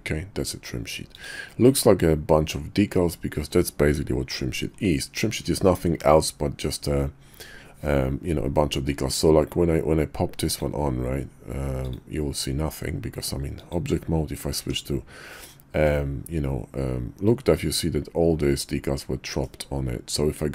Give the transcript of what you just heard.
Okay, that's a trim sheet. Looks like a bunch of decals because that's basically what trim sheet is. Trim sheet is nothing else but just a you know, a bunch of decals. So like when I pop this one on, right, you will see nothing because I'm in object mode. If I switch to you know, look depth, you see that all these decals were dropped on it. So if I